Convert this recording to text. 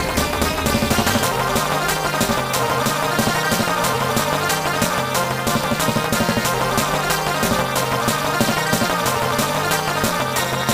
(no speech)